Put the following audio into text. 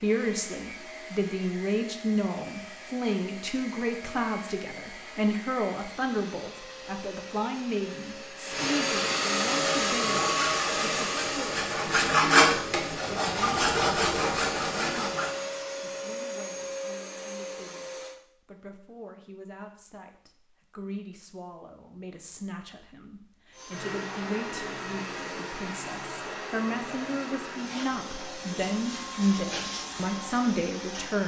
Furiously did the enraged gnome fling 2 great clouds together and hurl a thunderbolt after the flying maiden, squeezing the last of their life it could still flew away and was busy. But before he was out of sight, a greedy swallow made a snatch at him. And to the great grief of the princess, her messenger was eaten up then and there, might some day return